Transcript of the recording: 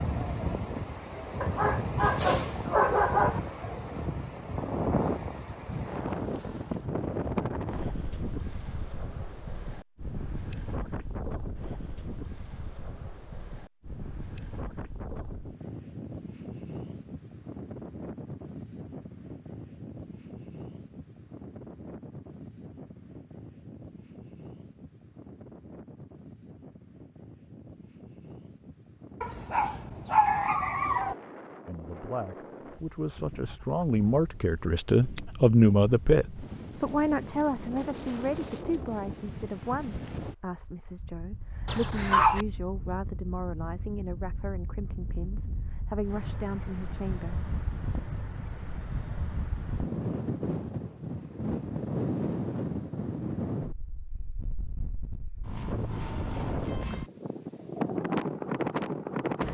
Black, which was such a strongly marked characteristic of Numa the pit. But why not tell us and let us be ready for 2 brides instead of 1? Asked Mrs. Joe, looking as usual rather demoralizing in a wrapper and crimping pins, having rushed down from her chamber.